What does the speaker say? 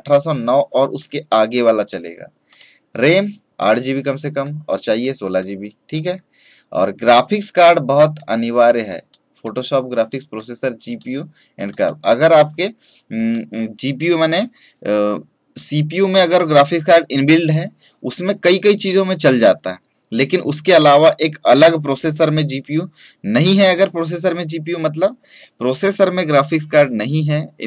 1809 और उसके आगे वाला चलेगा। रैम 8 GB कम से कम और चाहिए 16 GB, ठीक है। और ग्राफिक्स कार्ड बहुत अनिवार्य है, Photoshop graphics processor GPU and card. अगर आपके GPU माने CPU में अगर ग्राफिक्स कार्ड इनबिल्ड है उसमें कई चीज़ों में चल जाता है, लेकिन उसके अलावा एक अलग प्रोसेसर में GPU नहीं है। अगर प्रोसेसर में GPU मतलब प्रोसेसर में ग्राफिक्स कार्ड नहीं है,